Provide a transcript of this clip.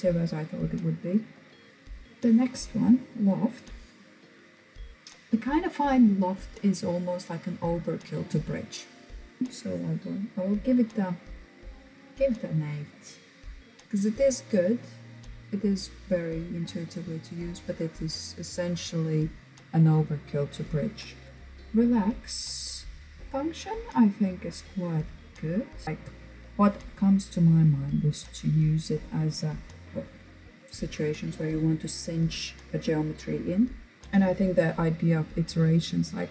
as I thought it would be. The next one, loft. I kind of find loft is almost like an overkill to bridge. So I will give it an 8. Because it is good. It is very intuitively to use, but it is essentially an overkill to bridge. Relax function, I think, is quite good. Like, what comes to my mind is to use it as situations where you want to cinch a geometry in. And I think the idea of iterations, like